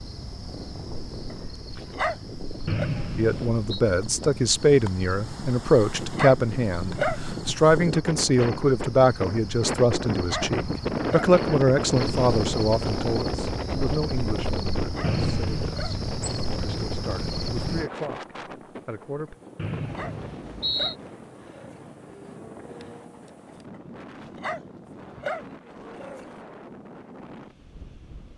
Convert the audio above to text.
He hit one of the beds, stuck his spade in the earth, and approached, cap in hand, striving to conceal a quid of tobacco he had just thrust into his cheek. Recollect what our excellent father so often told us. There was no Englishman that saved us. I still started. It was 3 o'clock. At a quarter...